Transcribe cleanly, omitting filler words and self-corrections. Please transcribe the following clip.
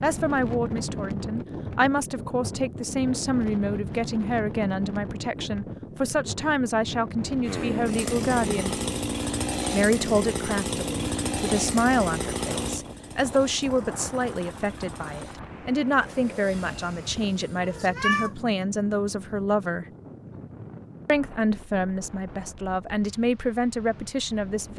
As for my ward, Miss Torrington, I must of course take the same summary mode of getting her again under my protection, for such time as I shall continue to be her legal guardian. Mary told it craftily, with a smile on her face, as though she were but slightly affected by it, and did not think very much on the change it might effect in her plans and those of her lover. Strength and firmness, my best love, and it may prevent a repetition of this